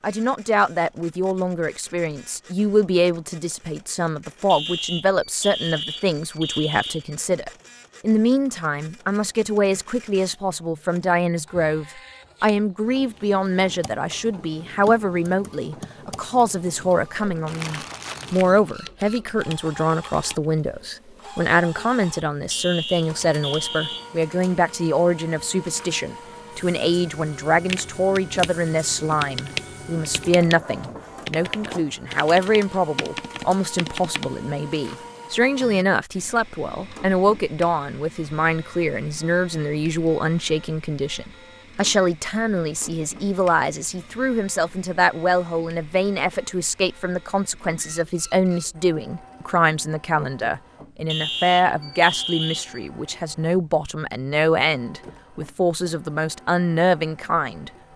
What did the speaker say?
I do not doubt that, with your longer experience, you will be able to dissipate some of the fog which envelops certain of the things which we have to consider. In the meantime, I must get away as quickly as possible from Diana's Grove. I am grieved beyond measure that I should be, however remotely, a cause of this horror coming on me. Moreover, heavy curtains were drawn across the windows. When Adam commented on this, Sir Nathaniel said in a whisper, "We are going back to the origin of superstition, to an age when dragons tore each other in their slime. We must fear nothing. No conclusion, however improbable, almost impossible it may be." Strangely enough, he slept well, and awoke at dawn with his mind clear and his nerves in their usual unshaken condition. I shall eternally see his evil eyes as he threw himself into that well-hole in a vain effort to escape from the consequences of his own misdoing, crimes in the calendar, in an affair of ghastly mystery which has no bottom and no end, with forces of the most unnerving kind,